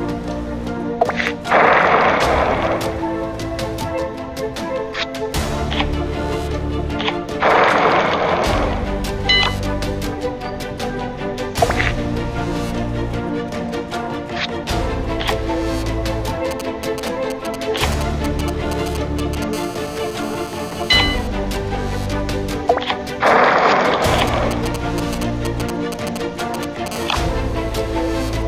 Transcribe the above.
(no speech)